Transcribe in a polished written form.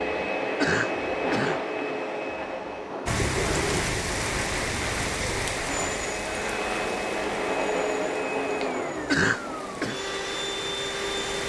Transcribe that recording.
(no speech)